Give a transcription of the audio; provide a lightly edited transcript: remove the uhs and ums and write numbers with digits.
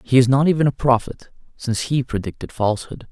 He is not even a prophet, since he predicted falsehood.